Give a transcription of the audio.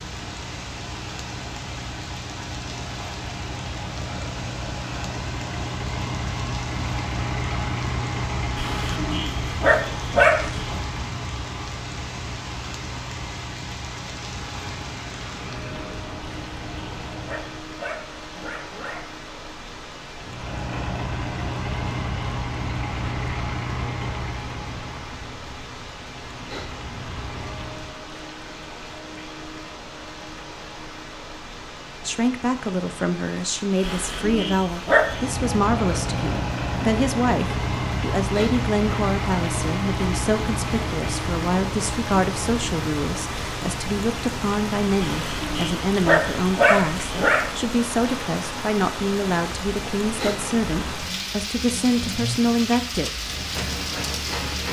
Shrank back a little from her as she made this free avowal. This was marvelous to him, that his wife, who as Lady Glencora Palliser had been so conspicuous for a wild disregard of social rules as to be looked upon by many as an enemy of her own class, should be so depressed by not being allowed to be the king's head servant as to descend to personal invective.